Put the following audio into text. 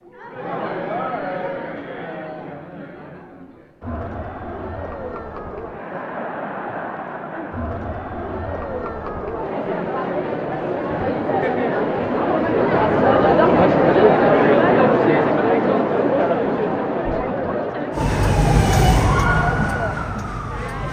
(no speech)